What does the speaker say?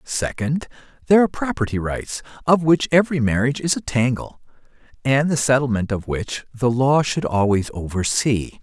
Second, there are property rights, of which every marriage is a tangle, and the settlement of which the law should always oversee.